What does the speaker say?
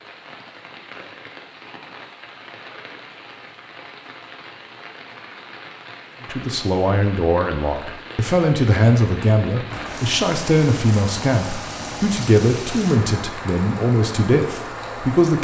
To the slow iron door and lock. It fell into the hands of a gambler, a shyster and a female scamp, who together tormented them almost to death, because the